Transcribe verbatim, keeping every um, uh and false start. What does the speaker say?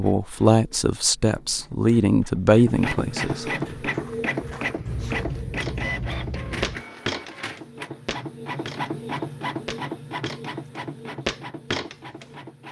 or flights of steps leading to bathing places.